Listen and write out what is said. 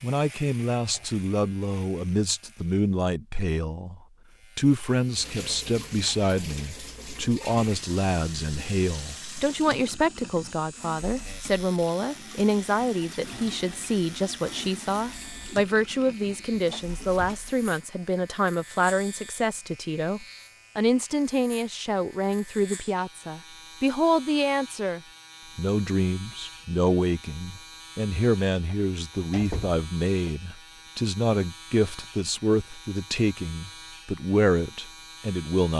When I came last to Ludlow amidst the moonlight pale, 2 friends kept step beside me, 2 honest lads and hale. "Don't you want your spectacles, godfather?" said Romola, in anxiety that he should see just what she saw. By virtue of these conditions, the last 3 months had been a time of flattering success to Tito. An instantaneous shout rang through the piazza. "Behold the answer!" No dreams, no waking, and here, man, here's the wreath I've made. 'Tis not a gift that's worth the taking, but wear it, and it will not